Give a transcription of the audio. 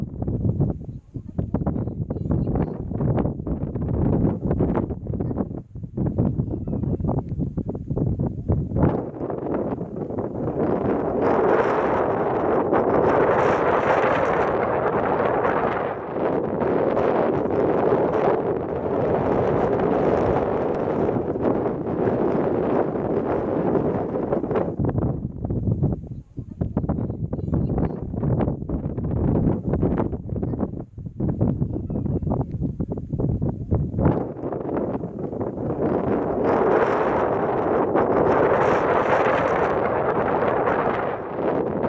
(no speech)